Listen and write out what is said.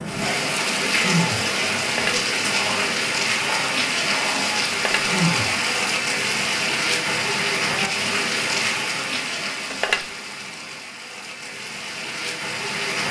(no speech)